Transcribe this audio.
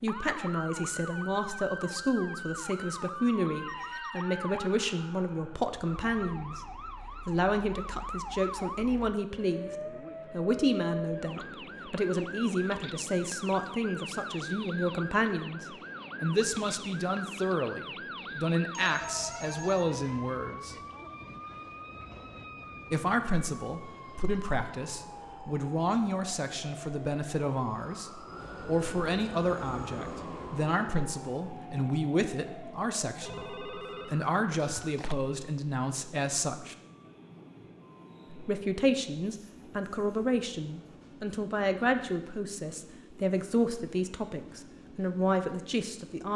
You patronise, he said, a master of the schools for the sake of his buffoonery, and make a rhetorician one of your pot companions, allowing him to cut his jokes on anyone he pleased. A witty man, no doubt, but it was an easy matter to say smart things of such as you and your companions. And this must be done thoroughly, done in acts as well as in words. If our principle, put in practice, would wrong your section for the benefit of ours, or for any other object, then our principle, and we with it, our section, and are justly opposed and denounced as such. Refutations and corroboration, until by a gradual process they have exhausted these topics and arrive at the gist of the